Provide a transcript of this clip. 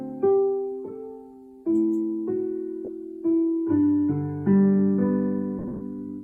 (no speech)